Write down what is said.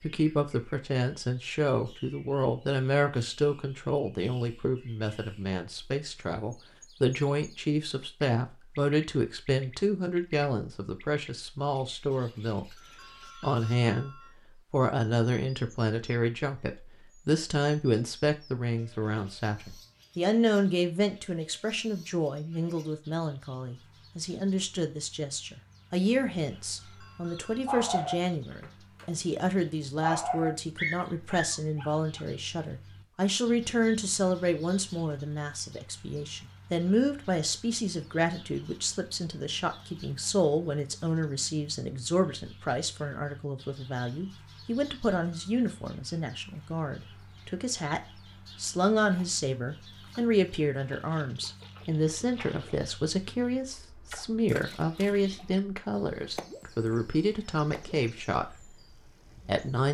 to keep up the pretense and show to the world that America still controlled the only proven method of manned space travel, the Joint Chiefs of Staff voted to expend 200 gallons of the precious small store of milk on hand for another interplanetary junket, this time to inspect the rings around Saturn. The unknown gave vent to an expression of joy mingled with melancholy as he understood this gesture. A year hence, on the 21st of January, as he uttered these last words, he could not repress an involuntary shudder. I shall return to celebrate once more the Mass of Expiation. Then, moved by a species of gratitude which slips into the shopkeeping soul when its owner receives an exorbitant price for an article of little value, he went to put on his uniform as a National Guard, took his hat, slung on his saber, and reappeared under arms. In the center of this was a curious smear of various dim colors for the repeated atomic cave shot at 9